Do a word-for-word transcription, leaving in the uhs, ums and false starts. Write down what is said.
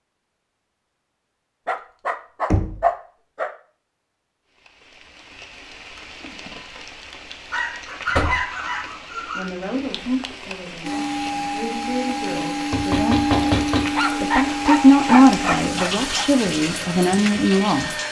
When the road opens, there is a pretty pretty girl. The fact does not modify the rough chivalry of an unwritten law.